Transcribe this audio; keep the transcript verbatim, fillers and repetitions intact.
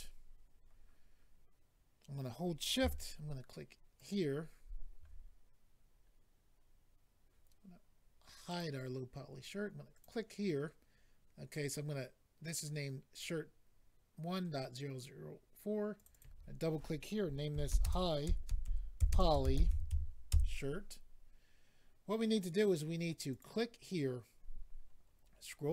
shift. I'm going to hold shift. I'm going to click here. I'm going to hide our low poly shirt. I'm going to click here. Okay, so I'm going to, this is named shirt one dot zero zero four. I double click here, name this high poly shirt. What we need to do is we need to click here, scroll